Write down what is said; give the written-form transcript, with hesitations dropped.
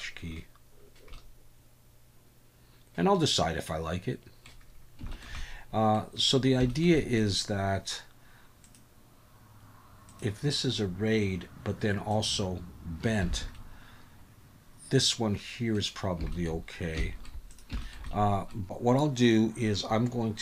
key. And I'll decide if I like it. So the idea is that if this is arrayed but then also bent, this one here is probably okay. But what I'll do is I'm going